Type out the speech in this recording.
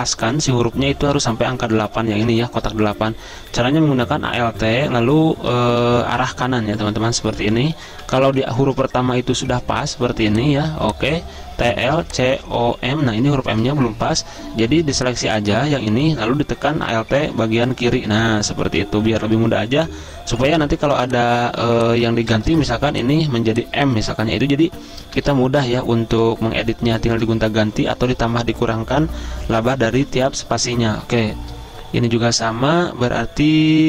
paskan si hurufnya itu harus sampai angka 8 yang ini ya, kotak 8. Caranya menggunakan ALT lalu arah kanan ya teman-teman, seperti ini. Kalau di huruf pertama itu sudah pas seperti ini ya, oke. TL, C, O, M. Nah ini huruf M nya belum pas, jadi diseleksi aja yang ini lalu ditekan ALT bagian kiri. Nah seperti itu biar lebih mudah aja, supaya nanti kalau ada yang diganti misalkan ini menjadi M misalkan itu, jadi kita mudah ya untuk mengeditnya, tinggal digonta-ganti atau ditambah dikurangkan laba dari tiap spasinya. Oke, ini juga sama, berarti